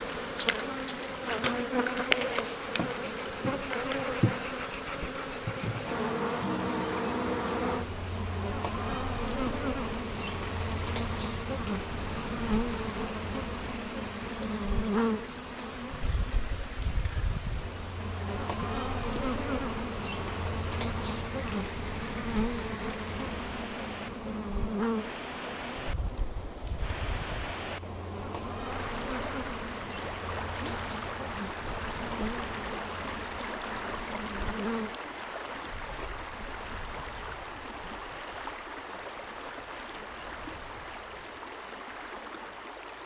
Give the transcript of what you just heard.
(no speech)